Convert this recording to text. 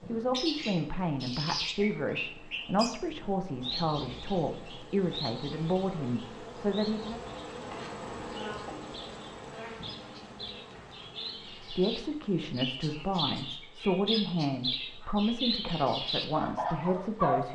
He was obviously in pain and perhaps feverish, and Osterbridge Hawsey's childish talk irritated and bored him, so that he... The executioner stood by, sword in hand, promising to cut off at once the heads of those who